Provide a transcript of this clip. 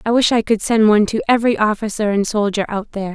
I wish I could send one to every officer and soldier out there.